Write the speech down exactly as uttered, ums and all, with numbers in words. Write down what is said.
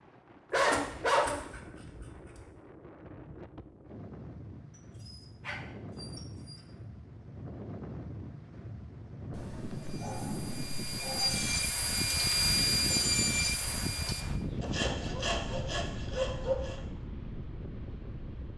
(no speech)